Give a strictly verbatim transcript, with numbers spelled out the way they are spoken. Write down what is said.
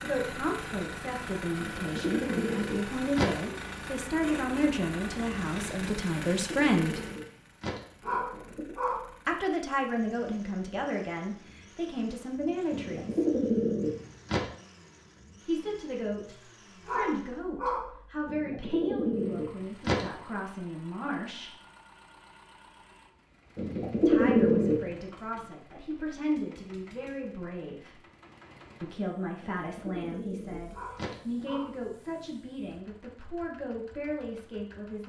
So Tom accepted the invitation, and at the appointed day, they started on their journey to the house of the tiger's friend. After the tiger and the goat had come together again, they came to some banana trees. He said to the goat, "Friend goat, how very pale you look when you think about crossing a marsh." The tiger was afraid to cross it, but he pretended to be very brave. "You killed my fattest lamb," he said, and he gave the goat such a beating that the poor goat barely escaped with his